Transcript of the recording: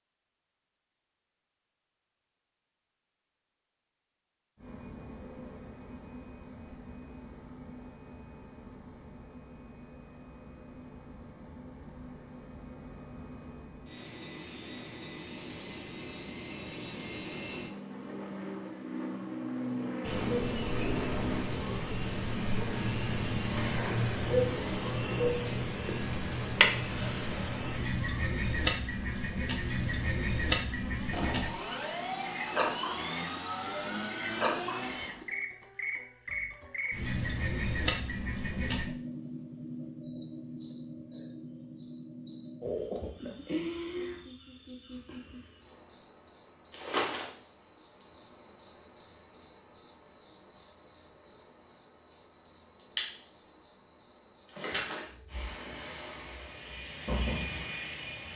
(no speech)